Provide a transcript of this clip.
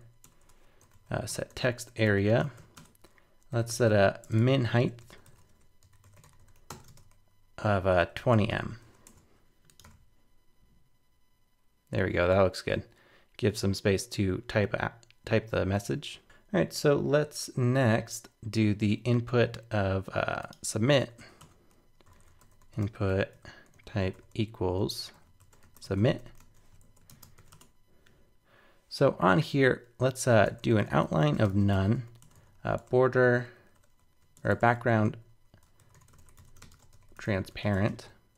set text area. Let's set a min height of 20em. There we go, that looks good. Give some space to type the message. All right, so let's next do the input of submit. Input type equals submit. So on here, let's do an outline of none, border or a background transparent.